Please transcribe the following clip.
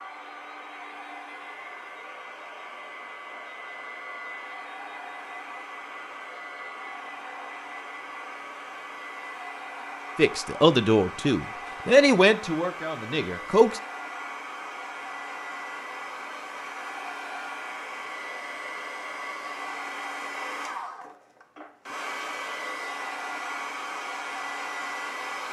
Fixed the other door too. Then he went to work on the nigger, coaxed.